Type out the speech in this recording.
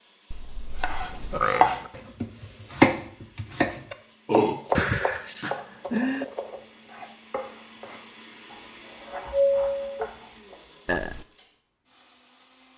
(no speech)